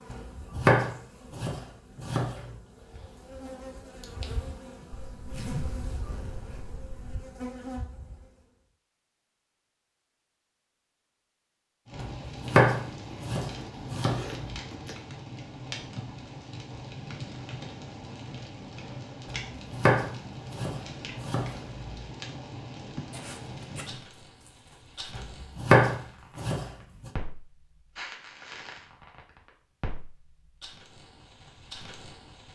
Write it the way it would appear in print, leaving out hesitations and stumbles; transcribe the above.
(no speech)